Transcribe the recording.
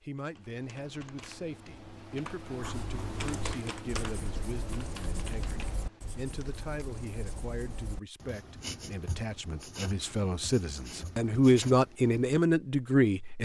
He might then hazard with safety, in proportion to the proofs he had given of his wisdom and integrity, and to the title he had acquired to the respect and attachment of his fellow citizens, and who is not in an eminent degree